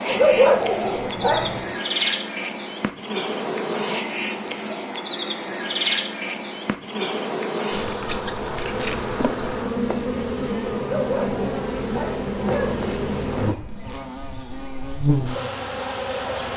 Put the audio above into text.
(no speech)